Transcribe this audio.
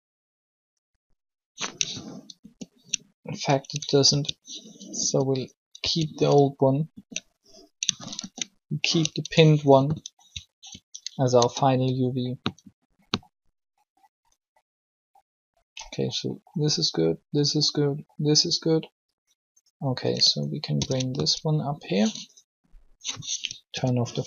In fact, it doesn't. So we'll keep the old one. We'll keep the pinned one as our final UV. Okay, so this is good, this is good, this is good. Okay, so we can bring this one up here. Turn off the